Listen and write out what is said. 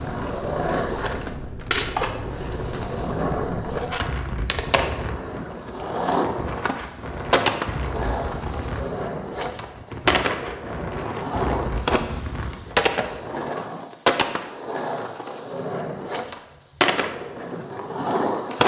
(no speech)